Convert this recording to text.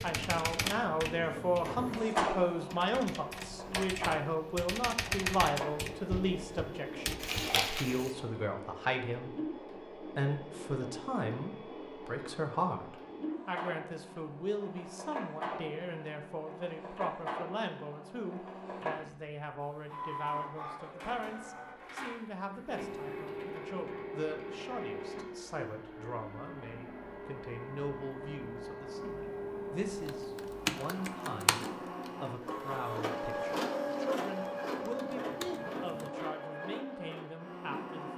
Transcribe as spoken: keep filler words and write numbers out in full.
I shall now therefore humbly propose my own thoughts, which I hope will not be liable to the least objection. He heels to the ground behind him, and for the time, breaks her heart. I grant this food will be somewhat dear, and therefore very proper for landlords who, as they have already devoured most of the parents, seem to have the best time with the children. The shoddiest silent drama may contain noble views of the scene. This is one kind of a crowd picture. The children will be rid of the charge of maintaining them after the